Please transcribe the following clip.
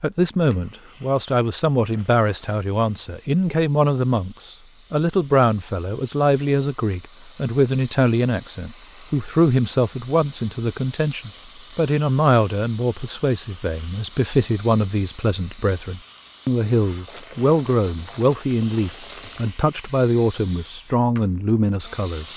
At this moment, whilst I was somewhat embarrassed how to answer, in came one of the monks, a little brown fellow as lively as a Greek, and with an Italian accent, who threw himself at once into the contention, but in a milder and more persuasive vein, as befitted one of these pleasant brethren. The hills, well grown, wealthy in leaf, and touched by the autumn with strong and luminous colours,